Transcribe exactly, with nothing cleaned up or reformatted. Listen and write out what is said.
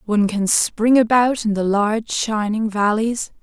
One can spring about in the large shining valleys,